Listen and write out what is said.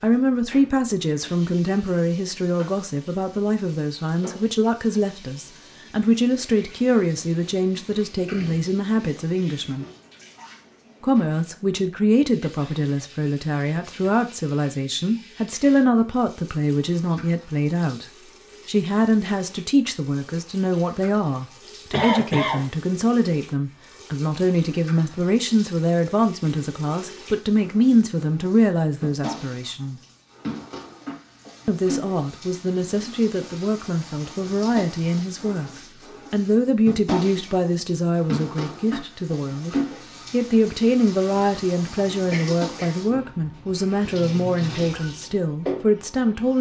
I remember 3 passages from contemporary history or gossip about the life of those times which luck has left us, and which illustrate curiously the change that has taken place in the habits of Englishmen. Commerce, which had created the propertyless proletariat throughout civilization, had still another part to play which is not yet played out. She had and has to teach the workers to know what they are, to educate them, to consolidate them, and not only to give them aspirations for their advancement as a class, but to make means for them to realize those aspirations. Of this art was the necessity that the workman felt for variety in his work, and though the beauty produced by this desire was a great gift to the world, yet the obtaining variety and pleasure in the work by the workman was a matter of more importance still, for it stamped whole